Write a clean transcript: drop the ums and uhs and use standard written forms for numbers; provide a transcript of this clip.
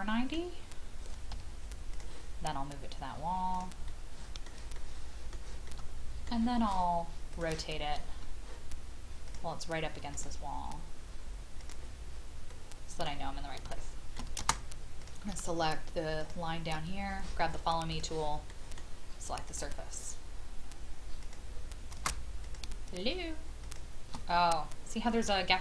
490. Then I'll move it to that wall. And then I'll rotate it while it's right up against this wall so that I know I'm in the right place. I'm going to select the line down here, grab the Follow Me tool, select the surface. Hello. Oh, see how there's a gap